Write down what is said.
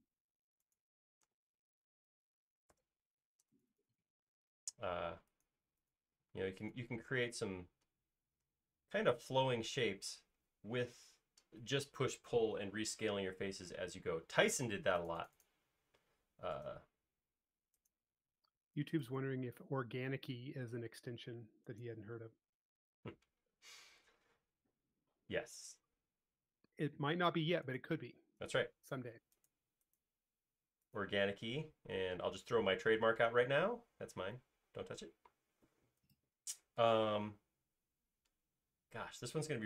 you know, you can create some kind of flowing shapes with just push pull and rescaling your faces as you go. Tyson did that a lot. YouTube's wondering if Organicy is an extension that he hadn't heard of. Yes. It might not be yet, but it could be. That's right. Someday. Organicy, and I'll just throw my trademark out right now. That's mine. Don't touch it. Gosh, this one's going to be